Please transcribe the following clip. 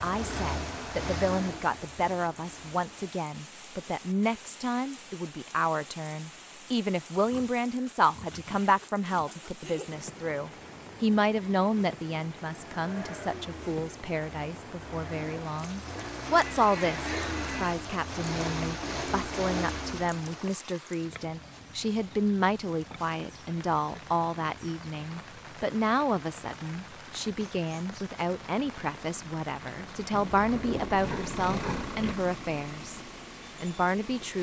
I said that the villain had got the better of us once again, but that next time it would be our turn, even if William Brand himself had to come back from hell to put the business through. He might have known that the end must come to such a fool's paradise before very long. "What's all this?" cries Captain Manly, bustling up to them with Mr. Freesden. She had been mightily quiet and dull all that evening, but now of a sudden she began, without any preface whatever, to tell Barnaby about herself and her affairs. And Barnaby